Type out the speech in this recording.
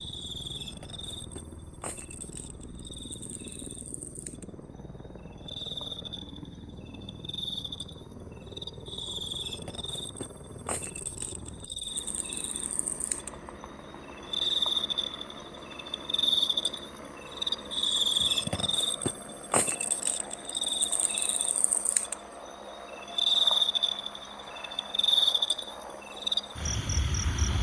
(no speech)